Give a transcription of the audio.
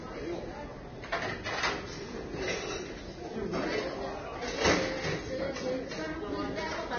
(no speech)